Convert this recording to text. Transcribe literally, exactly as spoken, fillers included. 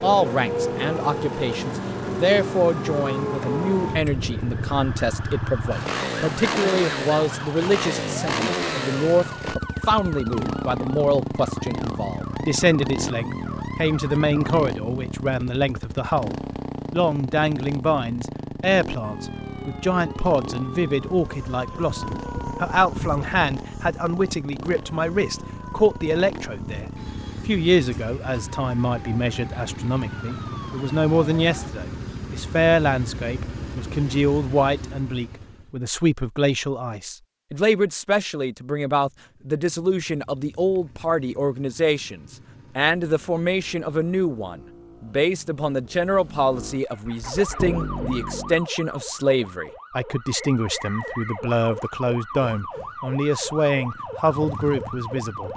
all ranks and occupations therefore joined with a new energy in the contest it provoked. Particularly was the religious sentiment of the North profoundly moved by the moral question involved. Descended its length, came to the main corridor which ran the length of the hull. Long dangling vines, air plants, with giant pods and vivid orchid-like blossom. Her outflung hand had unwittingly gripped my wrist, caught the electrode there. A few years ago, as time might be measured astronomically, it was no more than yesterday. This fair landscape was congealed white and bleak, with a sweep of glacial ice. It labored specially to bring about the dissolution of the old party organizations and the formation of a new one, based upon the general policy of resisting the extension of slavery. I could distinguish them through the blur of the closed dome. Only a swaying, huddled group was visible.